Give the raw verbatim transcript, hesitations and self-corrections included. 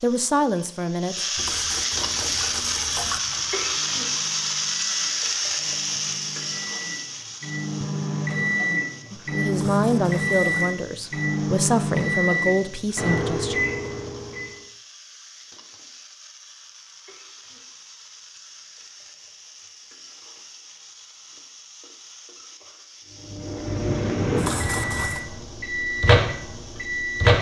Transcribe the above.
There was silence for a minute. With his mind on the field of wonders, was suffering from a gold piece indigestion.